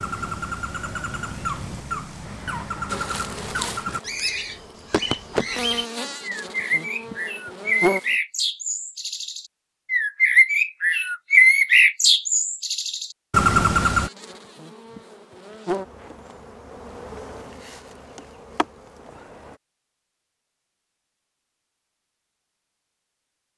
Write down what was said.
(no speech)